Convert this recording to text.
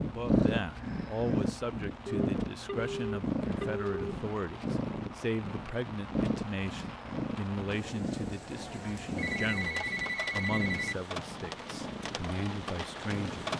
Above that, all was subject to the discretion of the Confederate authorities, save the pregnant intimation in relation to the distribution of generals among the several states, commanded by strangers